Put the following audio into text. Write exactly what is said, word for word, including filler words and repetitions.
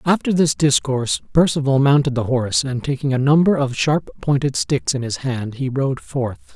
After this discourse, Perceval mounted the horse, and taking a number of sharp-pointed sticks in his hand, he rode forth.